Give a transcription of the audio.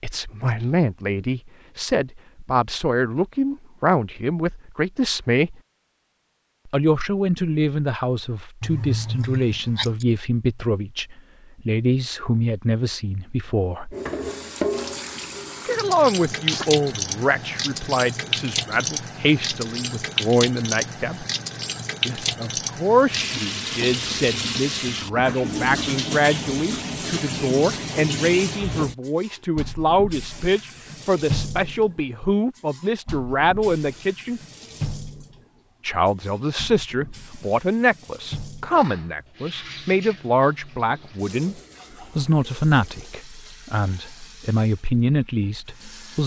"It's my landlady," said Bob Sawyer, looking round him with great dismay. Alyosha went to live in the house of two distant relations of Yefim Petrovitch, ladies whom he had never seen before. "Get along with you, old wretch," replied Mrs. Radwell, hastily withdrawing the nightcap. "Yes, of course she did," said Mrs. Radwell, backing gradually to the door and raising her voice to its loudest pitch for the special behoof of Mr. Radwell in the kitchen. Child's eldest sister bought a necklace, common necklace, made of large black wooden. Was not a fanatic, and, in my opinion at least, was